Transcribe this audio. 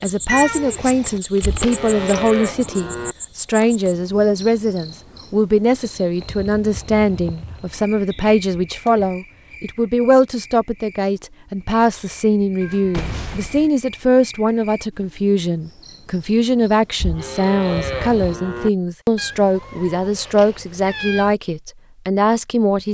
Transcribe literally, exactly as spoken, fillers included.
As a passing acquaintance with the people of the holy city, strangers as well as residents will be necessary to an understanding of some of the pages which follow. It will be well to stop at the gate and pass the scene in review. The scene is at first one of utter confusion. Confusion of actions, sounds, colours and things. One stroke with other strokes exactly like it, and ask him what he